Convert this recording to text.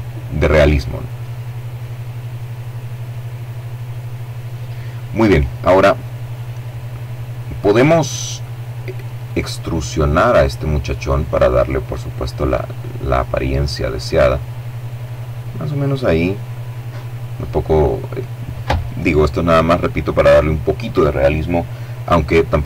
de realismo. Muy bien, ahora podemos extrusionar a este muchachón para darle, por supuesto, la apariencia deseada. Más o menos ahí. Un poco, digo esto nada más, repito, para darle un poquito de realismo, aunque tampoco